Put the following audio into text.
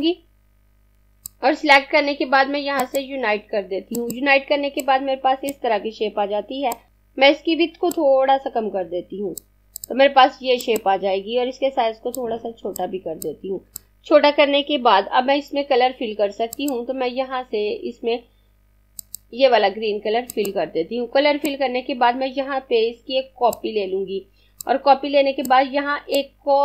और सिलेक्ट करने के बाद मैं यहाँ से यूनाइट कर देती हूँ। यूनाइट करने के बाद मेरे पास इस तरह की शेप आ जाती है। मैं इसकी विड्थ को थोड़ा सा कम कर देती हूँ तो मेरे पास ये शेप आ जाएगी और इसके साइज को थोड़ा सा छोटा भी कर देती हूँ। छोटा करने के बाद अब मैं इसमें कलर फिल कर सकती हूँ तो मैं यहाँ से इसमें ये वाला ग्रीन कलर फिल कर देती हूँ। कलर फिल करने के बाद मैं यहाँ पे इसकी एक कॉपी ले लूंगी और कॉपी लेने के बाद यहाँ एक